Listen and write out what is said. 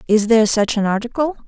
Is there such an article?